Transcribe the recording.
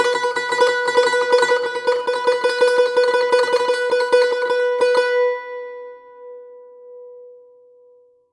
(no speech)